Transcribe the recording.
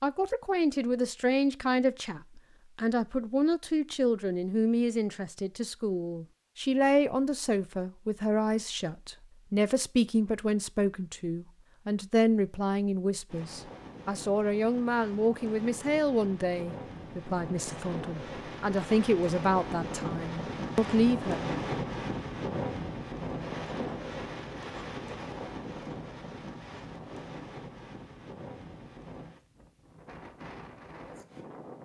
I got acquainted with a strange kind of chap, and I put 1 or 2 children in whom he is interested to school." She lay on the sofa with her eyes shut, never speaking but when spoken to, and then replying in whispers. "I saw a young man walking with Miss Hale one day," replied Mr. Thornton, "and I think it was about that time. Don't leave her."